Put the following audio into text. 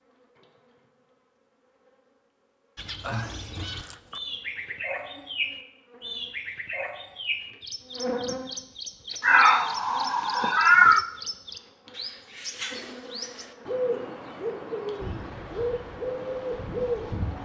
(no speech)